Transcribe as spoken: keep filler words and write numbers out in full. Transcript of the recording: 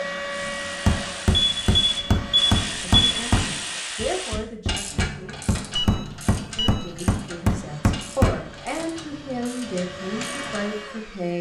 Therefore, the just will be given sets for, and to him there came to fight for pay.